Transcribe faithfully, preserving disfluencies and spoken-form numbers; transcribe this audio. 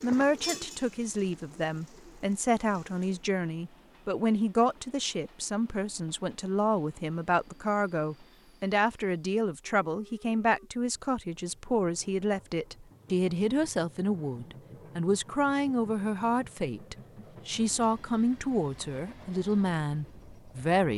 The merchant took his leave of them, and set out on his journey, but when he got to the ship some persons went to law with him about the cargo, and after a deal of trouble he came back to his cottage as poor as he had left it. She had hid herself in a wood, and was crying over her hard fate. She saw coming towards her a little man, very